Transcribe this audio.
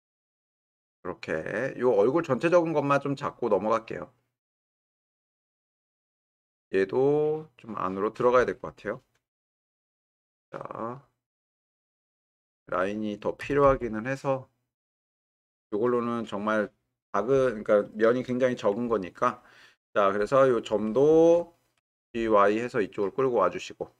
그렇게 요 얼굴 전체적인 것만 좀 잡고 넘어갈게요. 얘도 좀 안으로 들어가야 될 것 같아요. 자, 라인이 더 필요하기는 해서 이걸로는 정말 작은, 그러니까 면이 굉장히 적은 거니까. 자, 그래서 요 점도 GY 해서 이쪽으로 끌고 와 주시고,